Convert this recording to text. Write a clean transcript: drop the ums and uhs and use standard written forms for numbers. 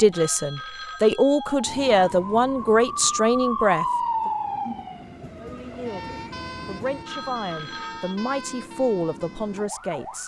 did listen, they all could hear the one great straining breath, the wrench of iron, the mighty fall of the ponderous gates.